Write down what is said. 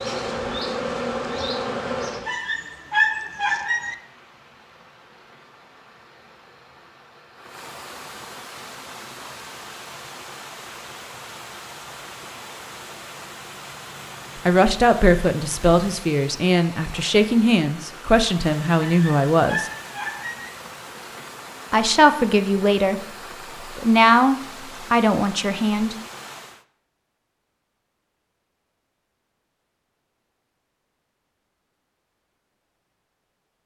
I rushed out barefoot and dispelled his fears and, after shaking hands, questioned him how he knew who I was. I shall forgive you later, but now I don't want your hand.